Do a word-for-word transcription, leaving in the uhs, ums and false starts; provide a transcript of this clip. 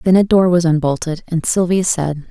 Then a door was unbolted, and Sylvia said,